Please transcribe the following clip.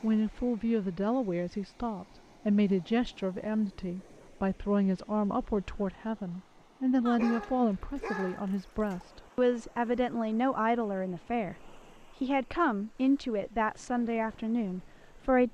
When in full view of the Delawares, he stopped and made a gesture of amity by throwing his arm upward toward heaven, and then letting it fall impressively on his breast. He was evidently no idler in the fair. He had come into it that Sunday afternoon for a